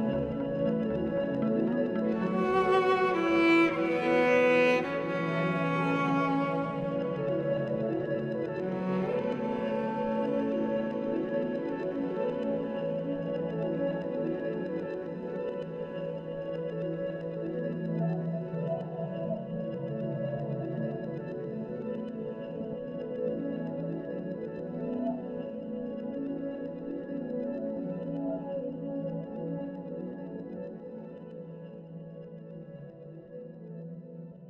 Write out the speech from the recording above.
(no speech)